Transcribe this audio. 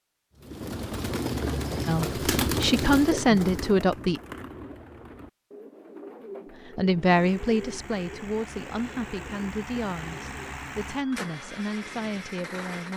She condescended to adopt the and invariably displayed towards the unhappy Candidianos the tenderness and anxiety of her own